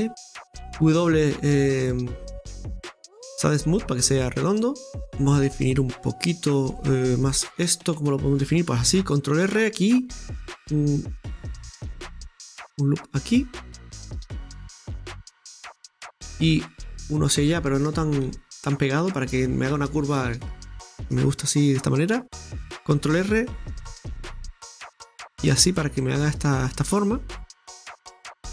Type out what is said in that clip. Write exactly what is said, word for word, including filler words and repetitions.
W eh, Shade Smooth para que sea redondo. Vamos a definir un poquito eh, más esto. ¿Cómo lo podemos definir? Pues así, control R aquí. Un, un loop aquí. Y uno hacia allá, pero no tan, tan pegado para que me haga una curva. Me gusta así de esta manera. Control R. Y así para que me haga esta, esta forma.